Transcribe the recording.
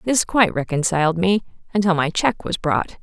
This quite reconciled me until my check was brought.